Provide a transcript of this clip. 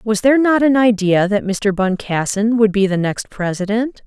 Was there not an idea that Mr. Bunkhassen would be the next president?